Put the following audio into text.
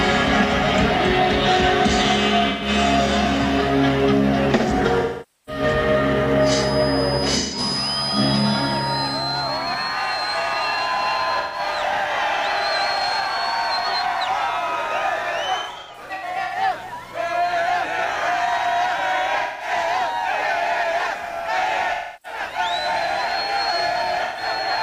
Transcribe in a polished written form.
(no speech)